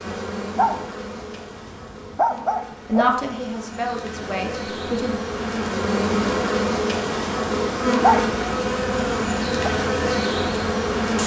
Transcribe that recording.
And after he has felt its weight, put in